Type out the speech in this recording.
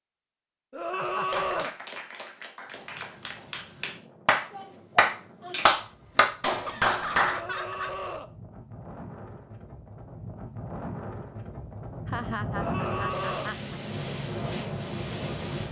Ha ha ha ha ha.